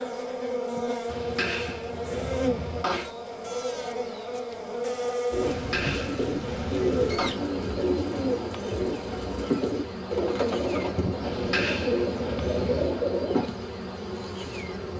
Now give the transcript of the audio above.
(no speech)